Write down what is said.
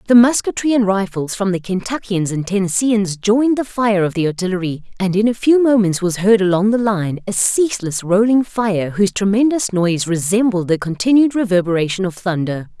The musketry and rifles from the Kentuckians and Tennesseans joined the fire of the artillery, and in a few moments was heard along the line a ceaseless rolling fire whose tremendous noise resembled the continued reverberation of thunder.